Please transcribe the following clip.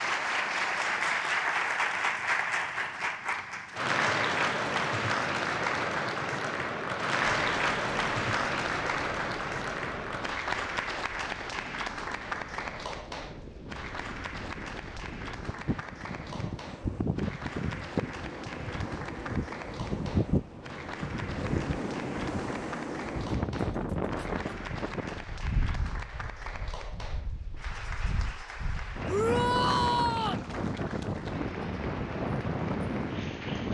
(no speech)